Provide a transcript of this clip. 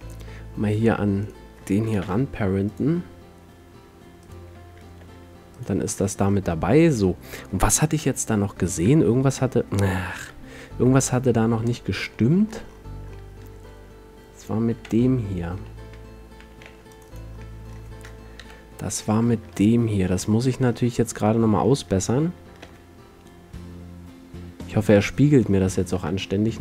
mal hier an den hier ran parenten. Und dann ist das da mit dabei. So. Und was hatte ich jetzt da noch gesehen? Irgendwas hatte da noch nicht gestimmt. Das war mit dem hier. Das war mit dem hier. Das muss ich natürlich jetzt gerade nochmal ausbessern. Ich hoffe, er spiegelt mir das jetzt auch anständig.